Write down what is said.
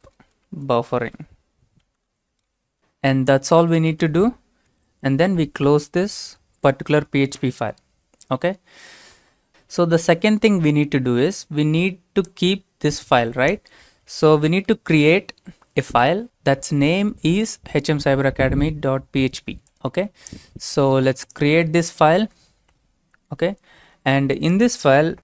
buffering. And that's all we need to do. And then we close this particular PHP file. Okay. So the second thing we need to do is we need to keep this file, right? So we need to create a file that's name is hmcyberacademy.php. Okay. So let's create this file. Okay. And in this file,